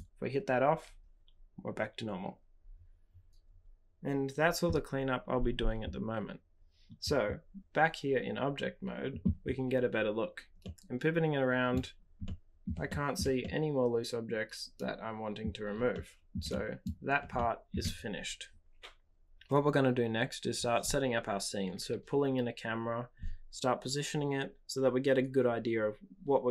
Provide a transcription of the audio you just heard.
If we hit that off, we're back to normal. And that's all the cleanup I'll be doing at the moment. So back here in object mode, we can get a better look. And pivoting it around, I can't see any more loose objects that I'm wanting to remove. So that part is finished. What we're going to do next is start setting up our scene. So pulling in a camera, start positioning it so that we get a good idea of what we're